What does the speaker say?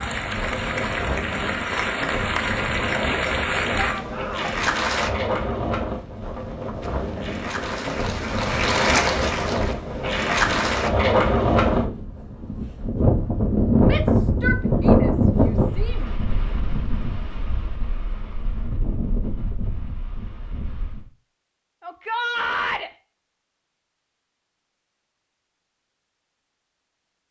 God!